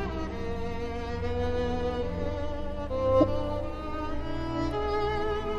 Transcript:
(no speech)